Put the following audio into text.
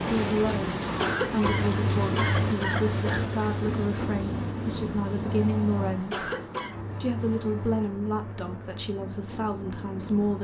And it was a voice who was whistling a sad little refrain which had neither beginning nor end. She has a little Blenheim lapdog that she loves 1,000 times more